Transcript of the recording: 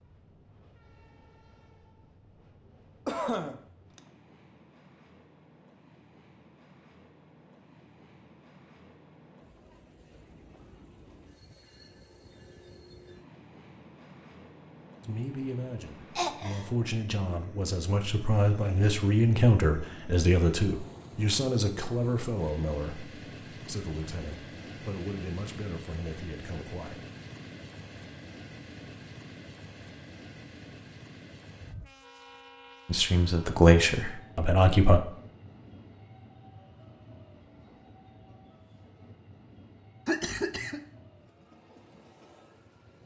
May be imagined, the unfortunate John was as much surprised by this re-encounter as the other two. "Your son is a clever fellow, Miller," said the lieutenant, "but it would have been much better for him if he had come quiet." Streams of the glacier had occupied